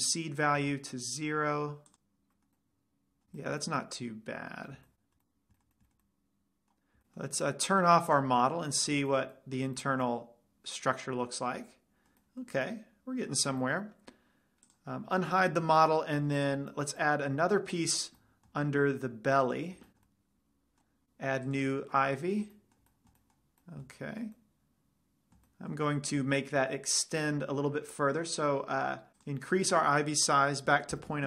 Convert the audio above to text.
seed value to 0. Yeah, that's not too bad. Let's turn off our model and see what the internal structure looks like. Okay, we're getting somewhere. Unhide the model, and then let's add another piece under the belly. Add new ivy. Okay. I'm going to make that extend a little bit further. So increase our ivy size back to 0.05.